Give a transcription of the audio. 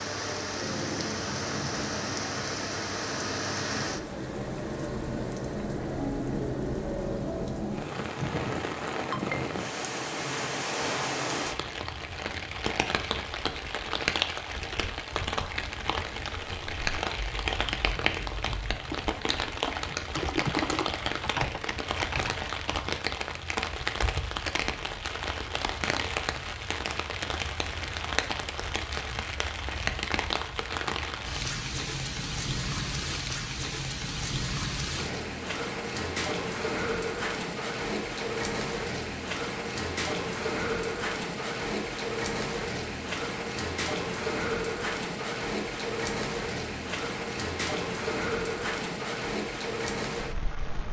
(no speech)